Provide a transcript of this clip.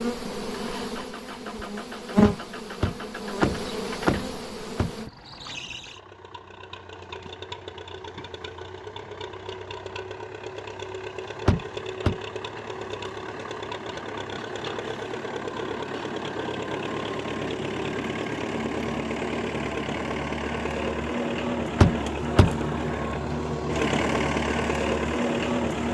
(no speech)